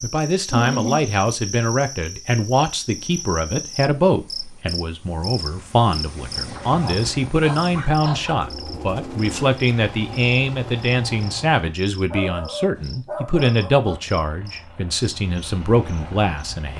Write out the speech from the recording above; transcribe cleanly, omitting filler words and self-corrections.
But by this time a lighthouse had been erected, and Watts, the keeper of it, had a boat, and was moreover fond of liquor. On this he put a 9-pound shot, but reflecting that the aim at the dancing savages would be uncertain, he put in a double charge, consisting of some broken glass and a